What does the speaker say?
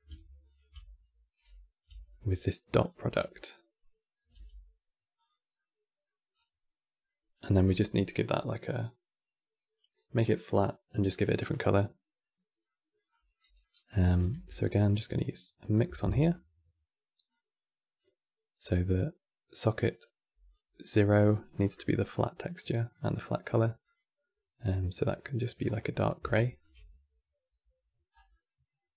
with this dot product. And then we just need to give that like make it flat and just give it a different color. So again, I'm just going to use a mix on here. So the socket 0 needs to be the flat texture and the flat color. So that can just be like a dark gray.